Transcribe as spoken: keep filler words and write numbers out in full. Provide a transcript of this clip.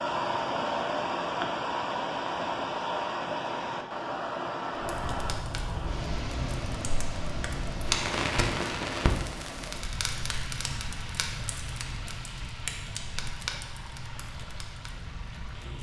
(no speech)